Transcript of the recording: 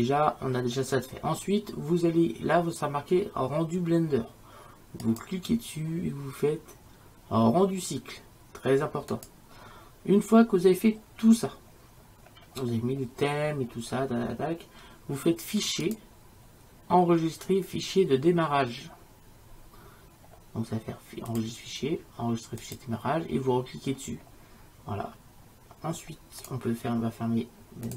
On a déjà ça de fait. Ensuite, vous allez, là, ça marqué rendu Blender. Vous cliquez dessus et vous faites rendu cycle. Très important. Une fois que vous avez fait tout ça, vous avez mis le thème et tout ça, vous faites fichier, enregistrer fichier de démarrage. Donc ça va faire enregistrer fichier de démarrage et vous recliquez dessus. Voilà. Ensuite, on va fermer